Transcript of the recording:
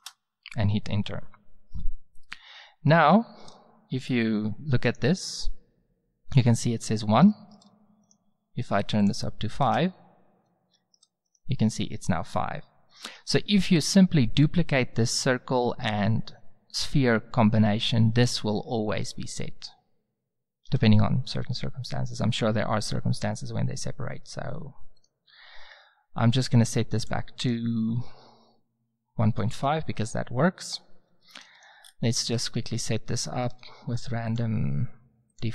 and hit enter. Now if you look at this, you can see it says 1. If I turn this up to 5, you can see it's now 5. So if you simply duplicate this circle and sphere combination, this will always be set, depending on certain circumstances. I'm sure there are circumstances when they separate, so I'm just going to set this back to 1.5 because that works. Let's just quickly set this up with random